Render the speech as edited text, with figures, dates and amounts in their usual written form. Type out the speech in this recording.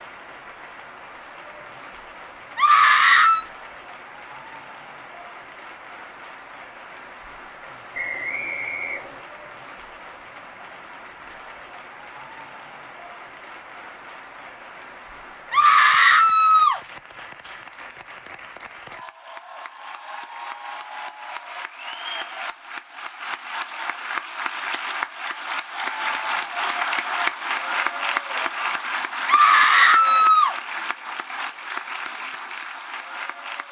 (no speech)